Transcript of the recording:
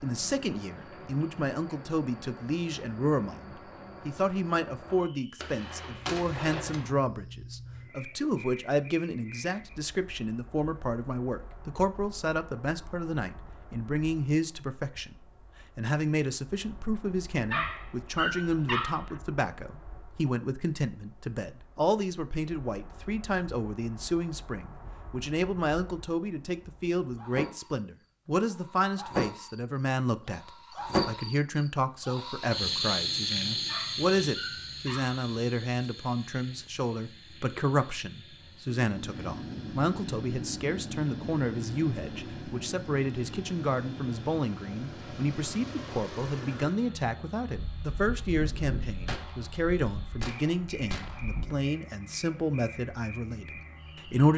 In the second year, in which my Uncle Toby took Liege and Ruremond, he thought he might afford the expense of 4 handsome drawbridges, of 2 of which I have given an exact description in the former part of my work. The corporal sat up the best part of the night in bringing his to perfection, and having made a sufficient proof of his cannon, with charging them to the top with tobacco, he went with contentment to bed. All these were painted white 3 times over the ensuing spring, which enabled my Uncle Toby to take the field with great splendor. "What is the finest face that ever man looked at? I could hear Trim talk so forever," cried Susanna. "What is it?" Susanna laid her hand upon Trim's shoulder. "But corruption." Susanna took it off. My Uncle Toby had scarce turned the corner of his yew hedge, which separated his kitchen garden from his bowling green, when he perceived the corporal had begun the attack without him. The first year's campaign was carried on from beginning to end in the plain and simple method I have related, in order